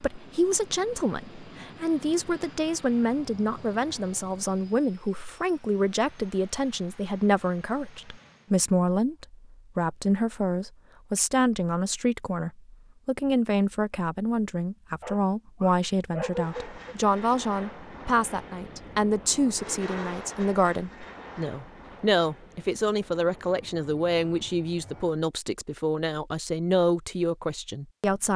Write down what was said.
But he was a gentleman, and these were the days when men did not revenge themselves on women who frankly rejected the attentions they had never encouraged. Miss Moreland, wrapped in her furs, was standing on a street corner, looking in vain for a cab and wondering, after all, why she had ventured out. Jean Valjean passed that night, and the 2 succeeding nights in the garden. No, if it's only for the recollection of the way in which you've used the poor knobsticks before now, I say no to your question. Outside.